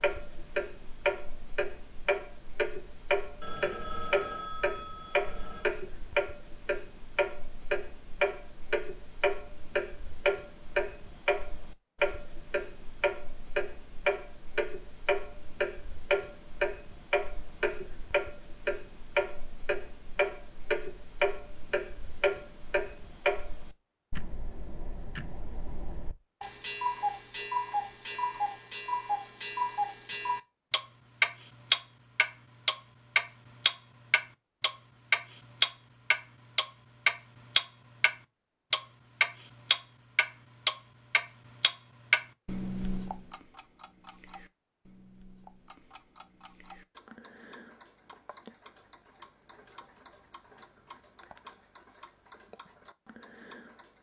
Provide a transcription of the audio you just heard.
(no speech)